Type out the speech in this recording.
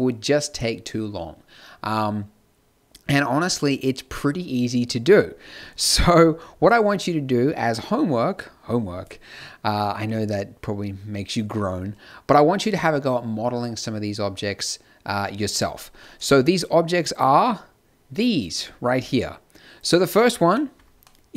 would just take too long. And honestly, it's pretty easy to do. So what I want you to do as homework, I know that probably makes you groan, but I want you to have a go at modeling some of these objects yourself. So these objects are these right here. So the first one